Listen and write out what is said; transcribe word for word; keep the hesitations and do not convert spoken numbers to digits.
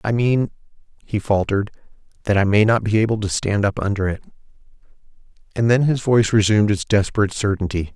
I mean, he faltered, that I may not be able to stand up under it. And then his voice resumed its desperate certainty.